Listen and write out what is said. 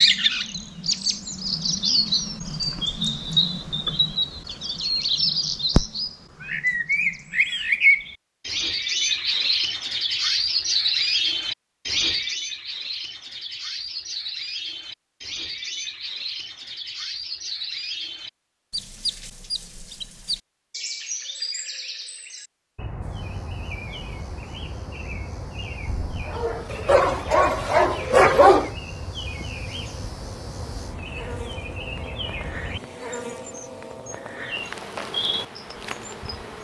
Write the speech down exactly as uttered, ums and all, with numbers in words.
(no speech)